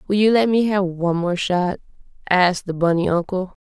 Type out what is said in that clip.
"Will you let me have one more shot?" asked the bunny uncle.